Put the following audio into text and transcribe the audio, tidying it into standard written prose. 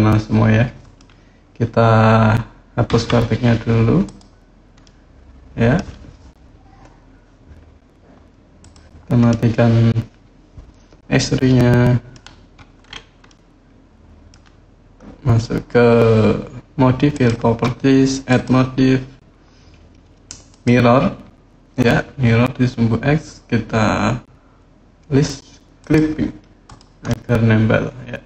Nah semua ya, kita hapus grafiknya dulu ya, kita matikan S3-nya, masuk ke modif, properties, add modif, mirror ya, mirror di sumbu X, kita list clipping agar nempel ya.